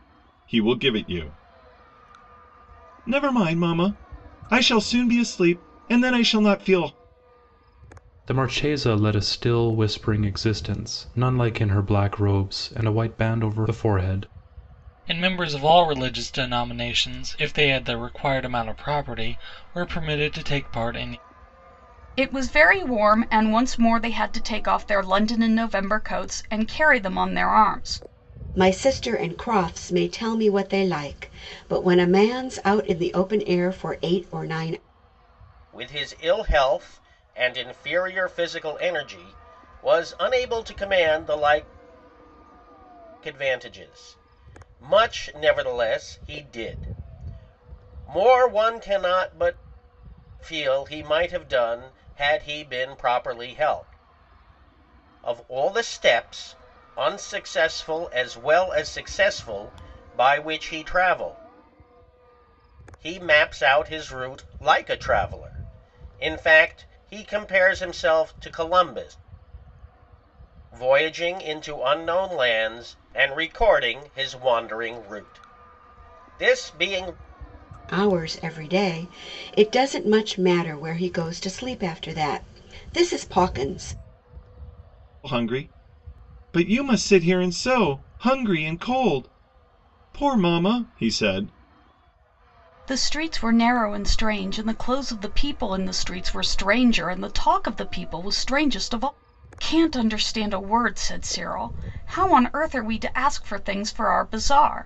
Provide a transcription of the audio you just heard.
He will give it you." "Never mind, Mamma. I shall soon be asleep, and then I shall not feel." The Marchesa led a still, whispering existence, nun-like in her black robes and a white band over the forehead. And members of all religious denominations, if they had the required amount of property, were permitted to take part in. It was very warm, and once more they had to take off their London and November coats and carry them on their arms. "My sister and Crofts may tell me what they like, but when a man's out in the open air for 8 or 9 with his ill health and inferior physical energy, was unable to command the like advantages. Much, nevertheless, he did. More one cannot but feel he might have done had he been properly helped. Of all the steps, unsuccessful as well as successful, by which he traveled, he maps out his route like a traveler. In fact, he compares himself to Columbus, voyaging into unknown lands and recording his wandering route. This being hours every day, it doesn't much matter where he goes to sleep after that. This is Pawkins. Hungry? But you must sit here and sew, hungry and cold. Poor Mamma, he said. The streets were narrow and strange, and the clothes of the people in the streets were stranger, and the talk of the people was strangest of all. "Can't understand a word," said Cyril. "How on earth are we to ask for things for our bazaar?"